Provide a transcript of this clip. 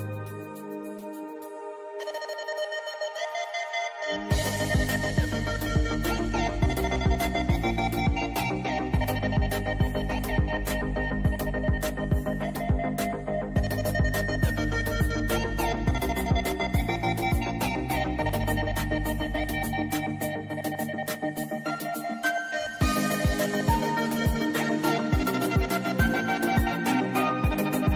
(no speech)